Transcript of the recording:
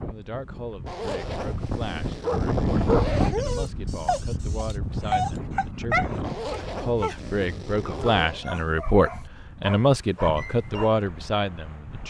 From the dark hull of the brig broke a flash, and a musket ball cut the water beside them. The chirping hull of the brig broke a flash and a report, and a musket ball cut the water beside them. The